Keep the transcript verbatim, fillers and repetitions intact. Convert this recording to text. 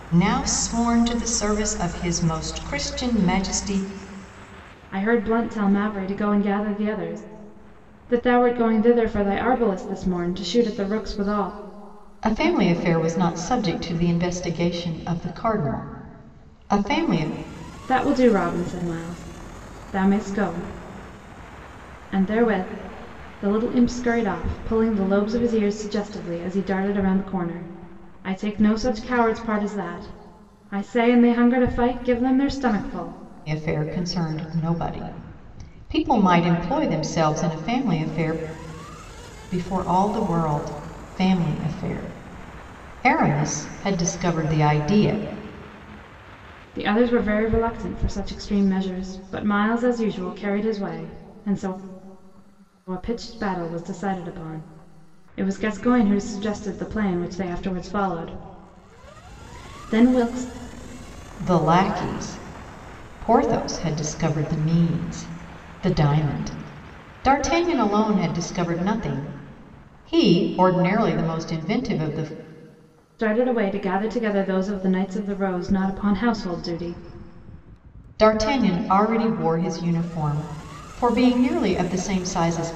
now sworn to the service of His Most Christian Majesty. I heard Blunt tell Mavry to go and gather the others, that thou wert going thither for thy arbalist this morn, to shoot at the rooks withal. A family affair was not subject to the investigation of the Cardinal. A family... That will do, Robin, said Myles. Thou mayst go. And therewith the little imp scurried off, pulling the lobes of his ears suggestively as he darted around the corner. I take no such coward's part as that. I say, and they hunger to fight, give them their stomachful. The affair concerned nobody. People might employ themselves in a family affair before all the world. Family affair. Aramis had discovered the idea. The others were very reluctant for such extreme measures, but Myles, as usual, carried his way, and so a pitched battle was decided upon. It was Gascoyne who suggested the plan which they afterwards followed. Then Wilkes... The lackeys. Porthos had discovered the means, the diamond. D'Artagnan alone had discovered nothing. He, ordinarily the most inventive of the... started away to gather together those of the Knights of the Rose not upon household duty. D'Artagnan already wore his uniform, for being nearly of the same size as